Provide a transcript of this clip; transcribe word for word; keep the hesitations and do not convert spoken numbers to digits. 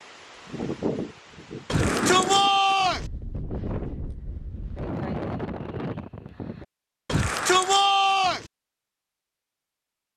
Two more! Two more!